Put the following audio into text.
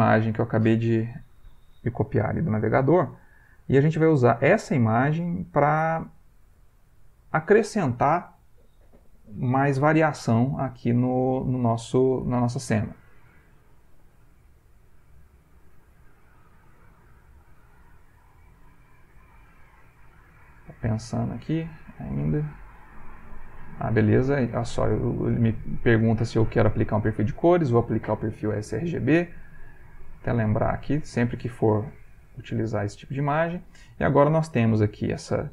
imagem que eu acabei de copiar ali do navegador, e a gente vai usar essa imagem para acrescentar mais variação aqui na nossa cena. Tô pensando aqui ainda. Beleza, olha só, ele me pergunta se eu quero aplicar um perfil de cores, vou aplicar o perfil sRGB. Até lembrar aqui, sempre que for utilizar esse tipo de imagem. E agora nós temos aqui essa